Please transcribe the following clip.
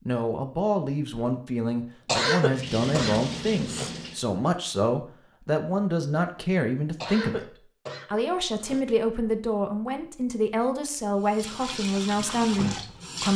No, a ball leaves one feeling that one has done a wrong thing, so much so that one does not care even to think of it. Alyosha timidly opened the door and went into the elder's cell where his coffin was now standing.